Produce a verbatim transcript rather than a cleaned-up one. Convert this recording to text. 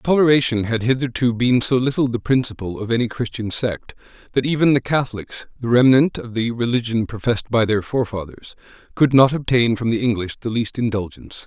Toleration had hitherto been so little the principle of any Christian sect that even the Catholics, the remnant of the religion professed by their forefathers, could not obtain from the English the least indulgence.